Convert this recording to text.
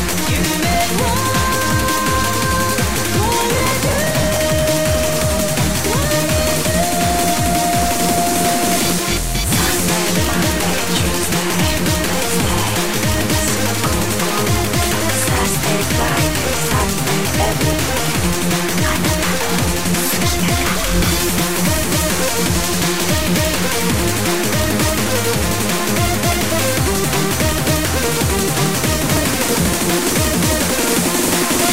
(no speech)